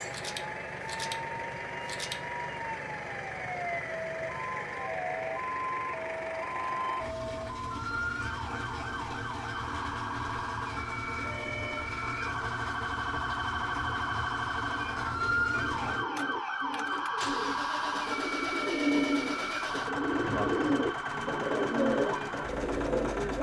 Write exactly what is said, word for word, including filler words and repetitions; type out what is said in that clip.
(no speech)